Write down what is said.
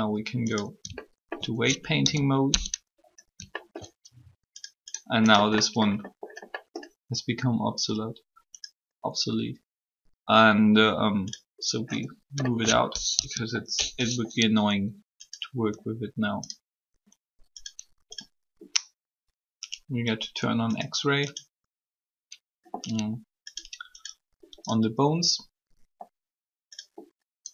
Now we can go to weight painting mode, and now this one has become obsolete, and so we move it out because it would be annoying to work with it now. We get to turn on X-ray on the bones.